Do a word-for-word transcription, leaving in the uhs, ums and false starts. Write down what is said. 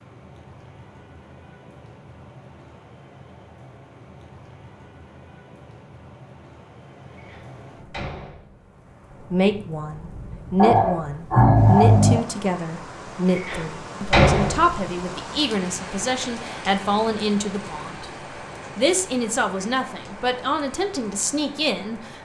Make one, knit one, knit two together, knit three. Composing top-heavy with the eagerness of possession had fallen into the pond. This in itself was nothing, but on attempting to sneak in,